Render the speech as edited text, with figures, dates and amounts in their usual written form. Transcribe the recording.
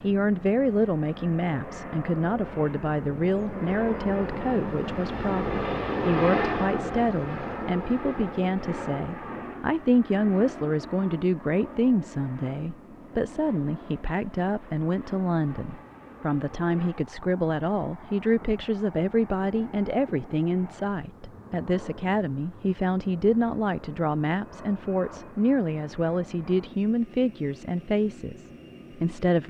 He earned very little making maps and could not afford to buy the real narrow-tailed coat which was proper. He worked quite steadily, and people began to say, "I think young Whistler is going to do great things some day." But suddenly he packed up and went to London. From the time he could scribble at all, he drew pictures of everybody and everything in sight. At this academy, he found he did not like to draw maps and forts nearly as well as he did human figures and faces. Instead of